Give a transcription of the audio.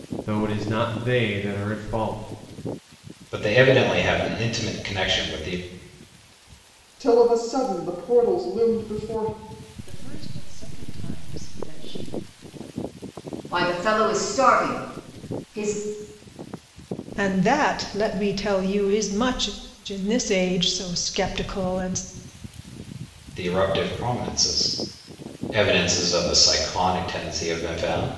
though it is not they that are at fault. But they evidently have an intimate connection with you. Till of a sudden the portals loomed before him. The first and second times, said she. Why, the fellow is starving. And that, let me tell you, is much in this age so skeptical and... The eruptive prominences. Evidences of a cyclonic tendency have been found.